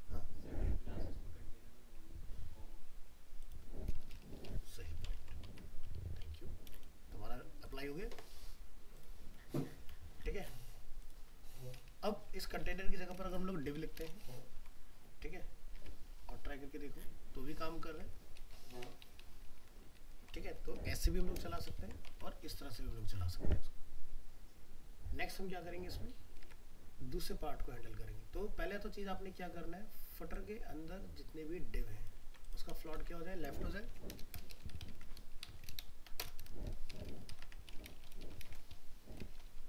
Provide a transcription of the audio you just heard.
सही point, thank you. तुम्हारा apply हो गया, ठीक है। अब इस कंटेनर की जगह पर अगर हम लोग डिव लिखते हैं, ठीक है, और ट्राई करके देखो तो भी काम कर रहे हैं, ठीक है। तो ऐसे भी हम लोग चला सकते हैं और इस तरह से भी हम लोग चला सकते हैं इसको। नेक्स्ट हम क्या करेंगे, इसमें दूसरे पार्ट को हैंडल करेंगे। तो पहले तो चीज़ आपने क्या करना है, फुटर के अंदर जितने भी डिव हैं उसका फ्लॉट क्या हो जाए, लेफ्ट हो जाए,